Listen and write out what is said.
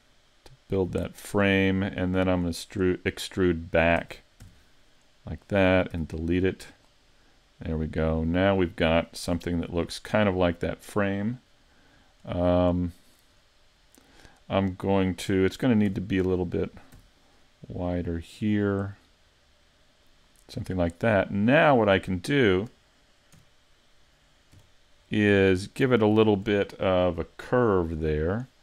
to build that frame, and then I'm going to extrude back like that and delete it. There we go. Now we've got something that looks kind of like that frame. I'm going to, it's going to need to be a little bit wider here. Something like that. Now what I can do is give it a little bit of a curve there.